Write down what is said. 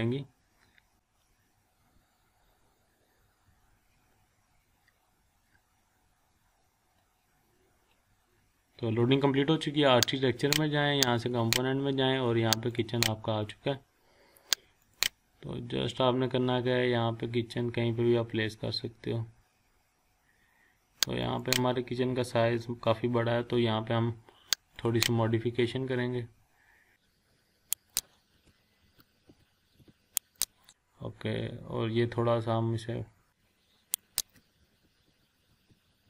जाएंगी। तो loading complete हो चुकी है। आर्किटेक्चर में जाएं, यहाँ से कंपोनेंट में जाएं और यहाँ पे किचन आपका आ चुका है। तो जस्ट आपने करना क्या है, यहाँ पे किचन कहीं पे भी आप प्लेस कर सकते हो। तो यहाँ पे हमारे किचन का साइज़ काफ़ी बड़ा है, तो यहाँ पे हम थोड़ी सी मॉडिफिकेशन करेंगे। ओके, और ये थोड़ा सा हम इसे